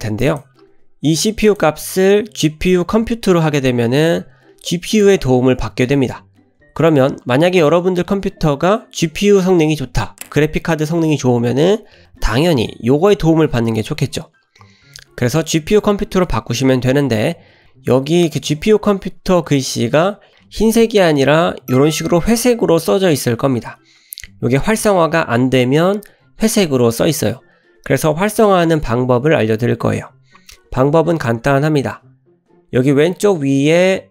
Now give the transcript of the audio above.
텐데요. 이 CPU 값을 GPU 컴퓨트로 하게 되면은 GPU의 도움을 받게 됩니다. 그러면 만약에 여러분들 컴퓨터가 GPU 성능이 좋다, 그래픽카드 성능이 좋으면은 당연히 요거의 도움을 받는 게 좋겠죠. 그래서 GPU 컴퓨터로 바꾸시면 되는데, 여기 그 GPU 컴퓨터 글씨가 흰색이 아니라 이런 식으로 회색으로 써져 있을 겁니다. 이게 활성화가 안 되면 회색으로 써 있어요. 그래서 활성화하는 방법을 알려드릴 거예요. 방법은 간단합니다. 여기 왼쪽 위에